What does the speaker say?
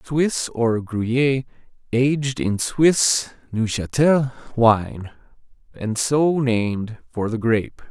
Swiss or Gruyère, aged in Swiss Neuchâtel wine, and so named for the grape.